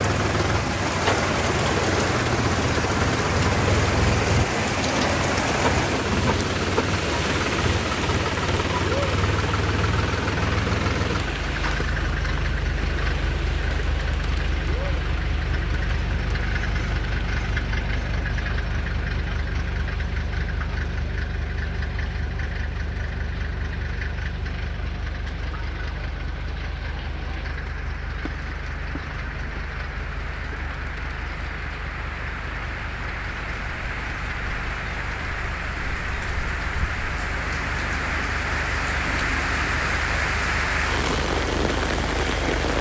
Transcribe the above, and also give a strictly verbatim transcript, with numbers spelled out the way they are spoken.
(no speech)